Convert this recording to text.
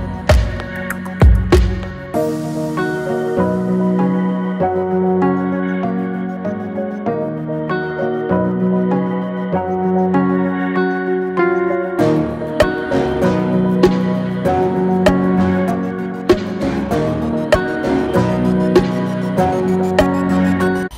(no speech)